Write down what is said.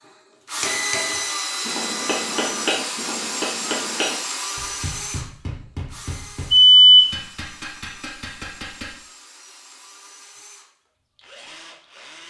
(no speech)